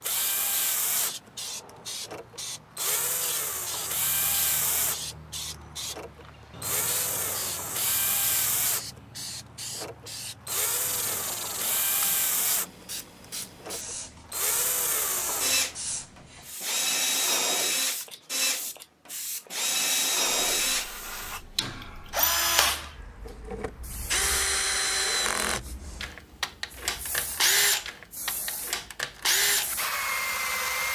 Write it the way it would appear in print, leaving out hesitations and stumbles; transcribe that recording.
(no speech)